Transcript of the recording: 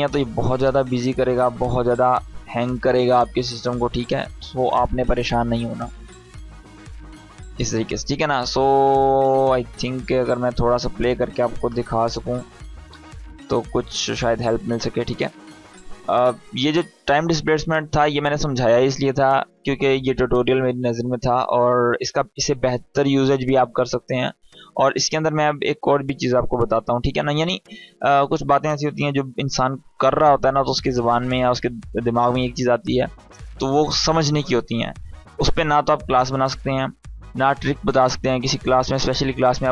तो ये बहुत ज़्यादा बिजी करेगा, बहुत ज़्यादा हैंग करेगा आपके सिस्टम को, ठीक है। सो आपने परेशान नहीं होना इस तरीके से, ठीक है ना। सो आई थिंक अगर मैं थोड़ा सा प्ले करके आपको दिखा सकूं तो कुछ शायद हेल्प मिल सके, ठीक है। ये जो टाइम डिस्प्लेसमेंट था ये मैंने समझाया इसलिए था क्योंकि ये ट्यूटोरियल मेरी नज़र में था और इसे बेहतर यूजेज भी आप कर सकते हैं। और इसके अंदर मैं अब एक और भी चीज़ आपको बताता हूँ, ठीक है ना। यानी कुछ बातें ऐसी होती हैं जो इंसान कर रहा होता है ना, तो उसकी ज़बान में या उसके दिमाग में एक चीज़ आती है तो वो समझने की होती हैं। उस पर ना तो आप क्लास बना सकते हैं, ना ट्रिक बता सकते हैं किसी क्लास में, स्पेशली क्लास में